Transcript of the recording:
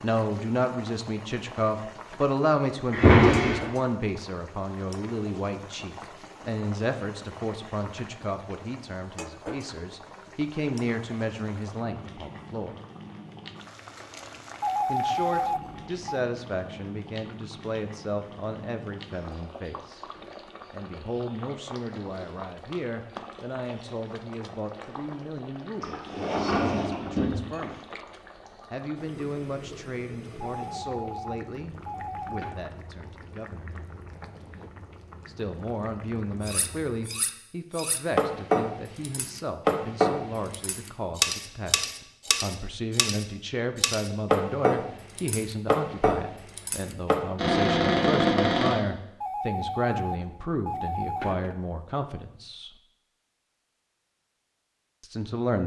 No, do not resist me, Chichikov, but allow me to inflict at least one baser upon your lily-white cheek. And in his efforts to force upon Chichikov what he termed his basers, he came near to measuring his length on the floor. In short, dissatisfaction began to display itself on every feminine face. And behold, no sooner do I arrive here than I am told that he has bought 3 million rubles for his transferment. Have you been doing much trade in departed souls lately? With that, he turned to the governor. Still more, on viewing the matter clearly, he felt vexed to think that he himself had been so largely the cause of its past. On perceiving an empty chair beside the mother and daughter, he hastened to occupy it, and though conversation at first went fire, things gradually improved and he acquired more confidence. To learn